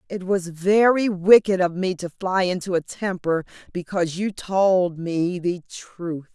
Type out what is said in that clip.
It was very wicked of me to fly into a temper because you told me the truth.